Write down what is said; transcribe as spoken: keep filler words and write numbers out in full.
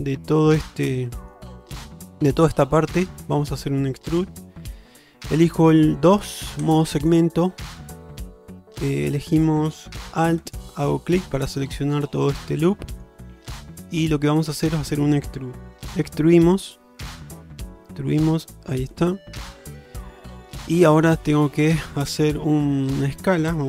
de todo este de toda esta parte. Vamos a hacer un extrude. Elijo el dos, modo segmento. Eh, elegimos Alt, hago clic para seleccionar todo este loop. Y lo que vamos a hacer es hacer un extrude. Extruimos. Extruimos, ahí está. Y ahora tengo que hacer una escala.